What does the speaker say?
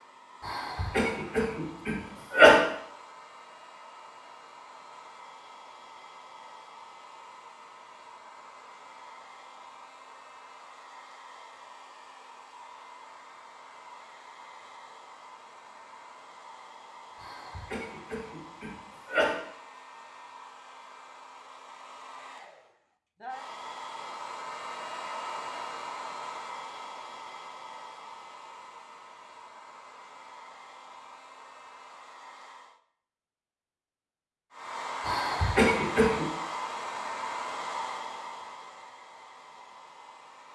(no speech)